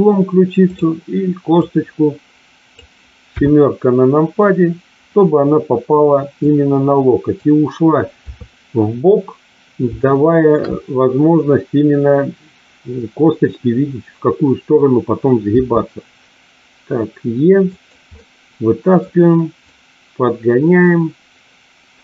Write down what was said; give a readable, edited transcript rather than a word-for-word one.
ключицу и косточку семерка на нампаде, чтобы она попала именно на локоть и ушла в бок, давая возможность именно косточки видеть, в какую сторону потом сгибаться. Так, вытаскиваем, подгоняем.